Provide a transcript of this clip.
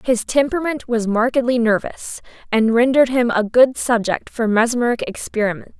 His temperament was markedly nervous, and rendered him a good subject for mesmeric experiment.